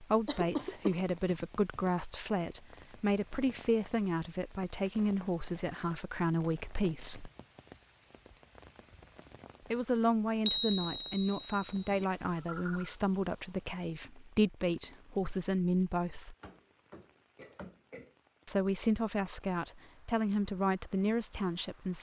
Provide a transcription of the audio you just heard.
Old Bates, who had a bit of a good grassed flat, made a pretty fair thing out of it by taking in horses at £0.50 a week apiece. It was a long way into the night, and not far from daylight either, when we stumbled up to the cave, dead beat, horses and men both. So we sent off our scout, telling him to ride to the nearest township and